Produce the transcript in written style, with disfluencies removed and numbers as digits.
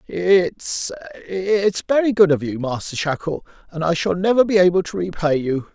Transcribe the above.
It's very good of you, Master Shackle, and I shall never be able to repay you.